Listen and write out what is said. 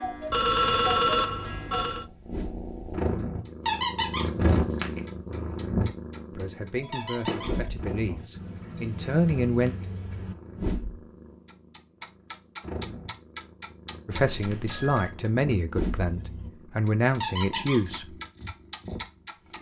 Had been converted to better beliefs in turning and when professing a dislike to many a good plant and renouncing its use.